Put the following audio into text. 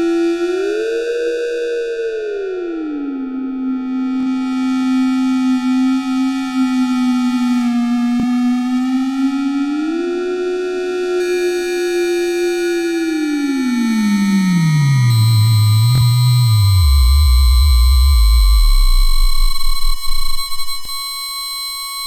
(no speech)